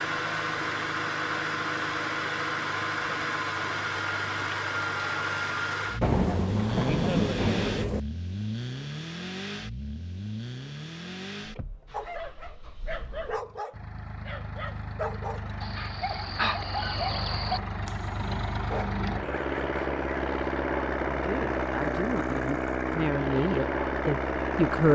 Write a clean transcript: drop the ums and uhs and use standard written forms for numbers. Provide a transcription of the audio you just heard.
Marinate it if you could.